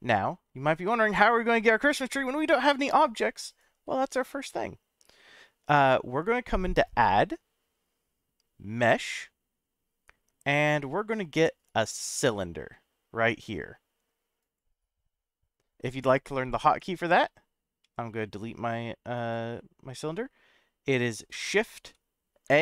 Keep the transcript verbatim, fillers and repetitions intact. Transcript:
Now, you might be wondering, how are we going to get our Christmas tree when we don't have any objects? Well, that's our first thing. Uh, we're going to come into Add, Mesh, and we're going to get a cylinder right here. If you'd like to learn the hotkey for that, I'm going to delete my, uh, my cylinder. It is Shift